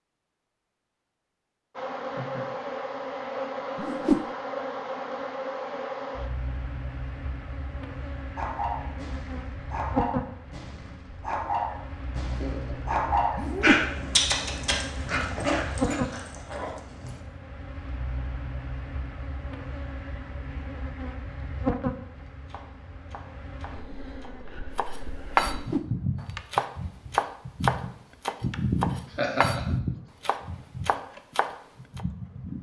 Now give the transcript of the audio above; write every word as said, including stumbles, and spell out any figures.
(no speech)